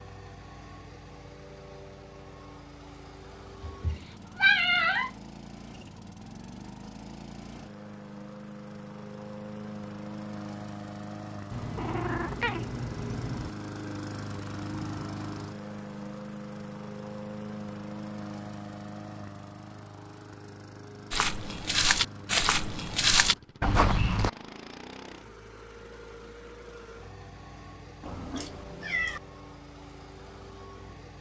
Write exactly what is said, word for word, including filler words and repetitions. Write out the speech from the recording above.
(no speech)